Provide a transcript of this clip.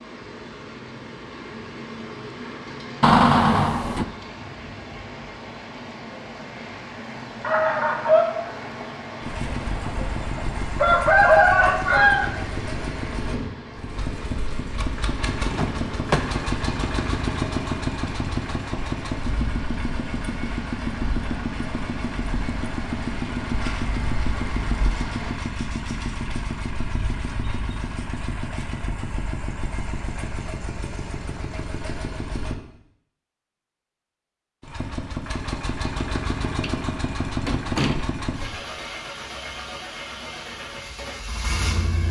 (no speech)